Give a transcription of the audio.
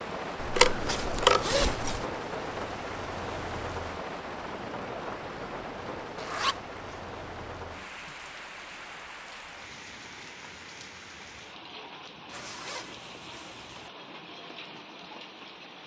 (no speech)